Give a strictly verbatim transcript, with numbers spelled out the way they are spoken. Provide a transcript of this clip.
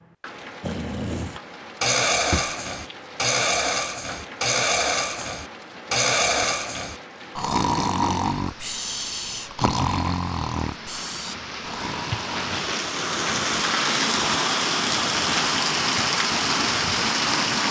(no speech)